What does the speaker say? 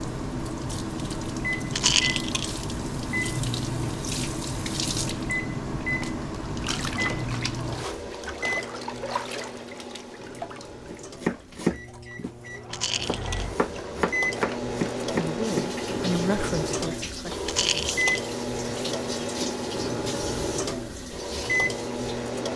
reference